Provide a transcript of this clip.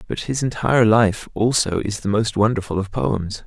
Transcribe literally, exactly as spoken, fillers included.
but his entire life also is the most wonderful of poems.